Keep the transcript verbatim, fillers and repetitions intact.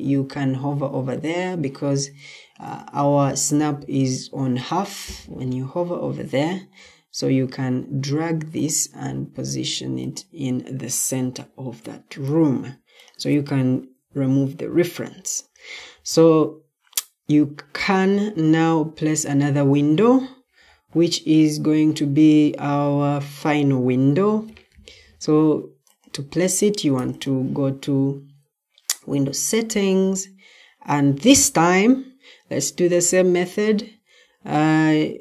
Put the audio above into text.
you can hover over there because uh, our snap is on half. When you hover over there, so you can drag this and position it in the center of that room. So you can remove the reference. So you can now place another window, which is going to be our final window. So to place it, you want to go to Windows Settings, and this time let's do the same method. Uh,